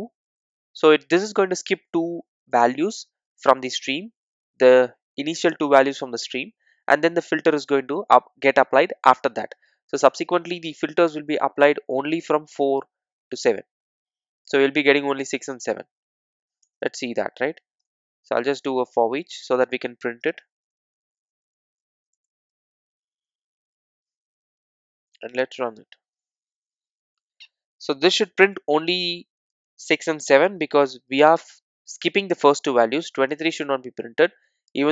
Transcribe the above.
So this is going to skip 2 values from the stream, the initial 2 values from the stream, and then the filter is going to get applied after that. So subsequently the filters will be applied only from 4 to 7. So we'll be getting only 6 and 7. Let's see that, right? So I'll just do a for each so that we can print it. And let's run it. So this should print only 6 and 7 because we are skipping the first 2 values. 23 should not be printed. Even